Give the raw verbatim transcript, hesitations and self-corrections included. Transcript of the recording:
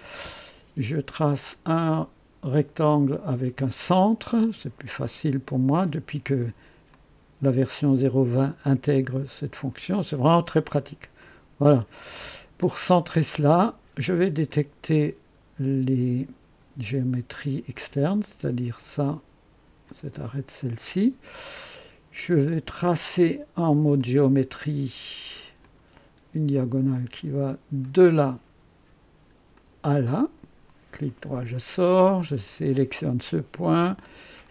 Je trace un rectangle avec un centre, c'est plus facile pour moi depuis que la version zéro point vingt intègre cette fonction, c'est vraiment très pratique. Voilà. Pour centrer cela, je vais détecter les géométries externes, c'est-à-dire ça, cet arrêt de celle-ci. Je vais tracer en mode géométrie une diagonale qui va de là à là. Clic droit, je sors, je sélectionne ce point,